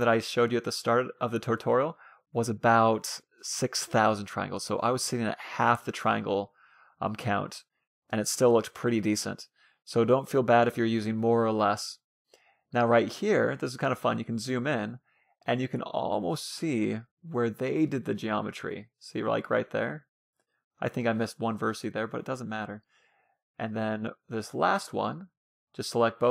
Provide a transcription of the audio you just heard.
that I showed you at the start of the tutorial was about 6,000 triangles. So I was sitting at half the triangle count, and it still looked pretty decent. So don't feel bad if you're using more or less. Now right here, this is kind of fun. You can zoom in, and you can almost see where they did the geometry. See, like right there? I think I missed one verse there, but it doesn't matter. And then this last one, just select both.